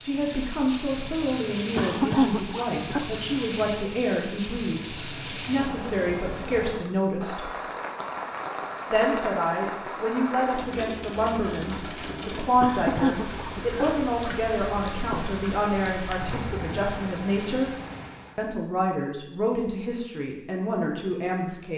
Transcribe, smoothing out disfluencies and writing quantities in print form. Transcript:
She had become so thoroughly inured to his life that she was like the air he breathed, necessary but scarcely noticed. Then, said I, when you led us against the lumberman, the Klondiker, it wasn't altogether on account of the unerring artistic adjustment of nature. Gentle riders rode into history and one or two ambuscades.